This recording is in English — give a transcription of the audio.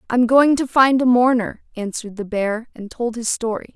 "I'm going to find a mourner," answered the bear, and told his story.